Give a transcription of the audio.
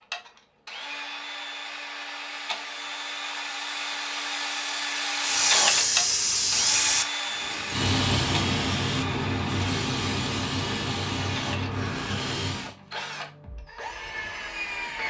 (no speech)